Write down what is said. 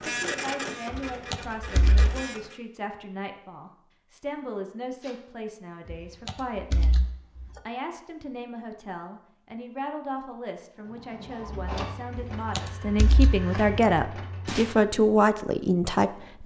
Besides Manuel crossing and avoid the streets after nightfall. Istanbul is no safe place nowadays for quiet men. I asked him to name a hotel, and he rattled off a list from which I chose one that sounded modest and in keeping with our get-up. Differ too widely in type